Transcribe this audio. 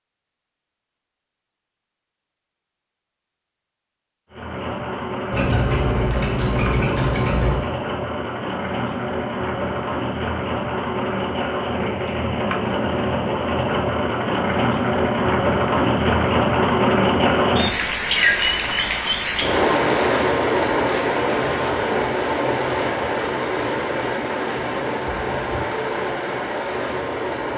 (no speech)